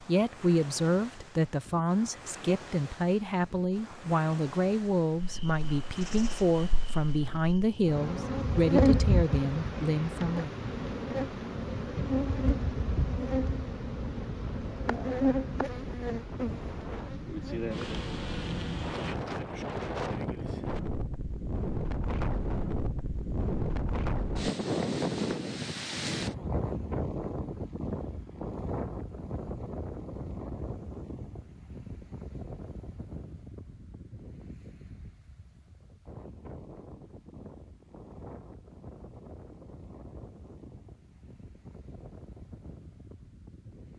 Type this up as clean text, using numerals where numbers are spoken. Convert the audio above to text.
Yet we observed that the fawns skipped and played happily, while the gray wolves might be peeping forth from behind the hills, ready to tear them limb from limb. You see that?